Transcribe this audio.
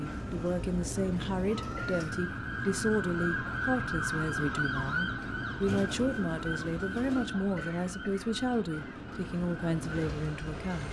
to work in the same hurried, dirty, disorderly, heartless way as we do now. We might shorten our day's labour very much more than I suppose we shall do, taking all kinds of labour into account.